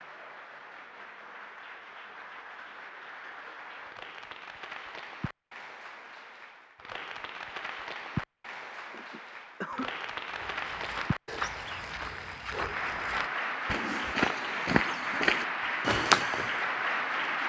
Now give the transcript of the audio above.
(no speech)